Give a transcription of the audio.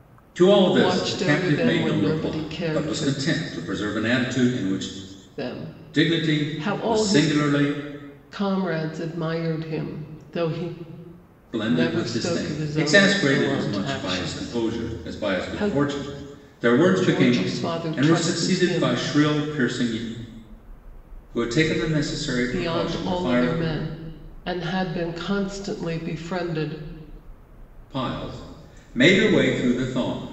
To all of this, the captive made no reply, but was content to preserve an attitude in which dignity was singularly comrades admired him, though he blended with disdain, exasperated as much by his composure as by his good fortune. Their words became and were succeeded by shrill, piercing yells, who had taken the necessary precaution to fire other men, and had been constantly befriended. Piles made her way through the throng.